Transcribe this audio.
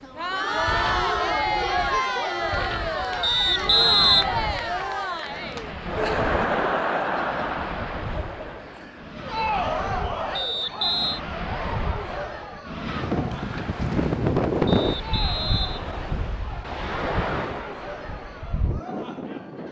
(no speech)